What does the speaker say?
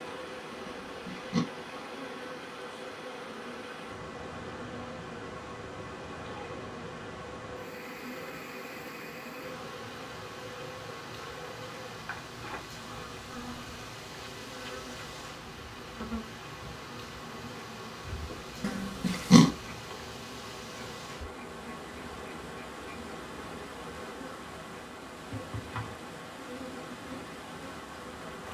(no speech)